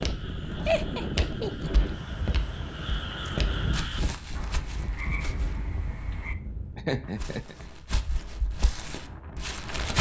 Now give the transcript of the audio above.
(no speech)